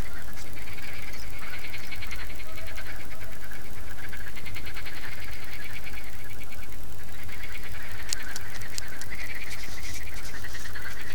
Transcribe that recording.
(no speech)